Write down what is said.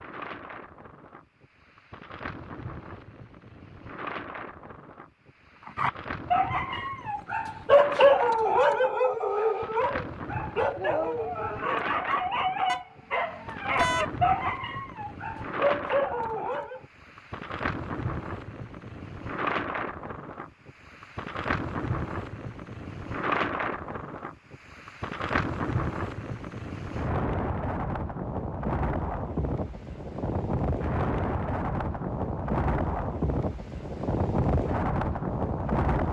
(no speech)